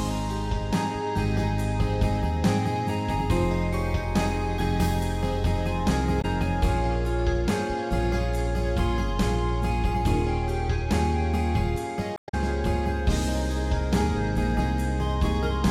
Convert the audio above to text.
(no speech)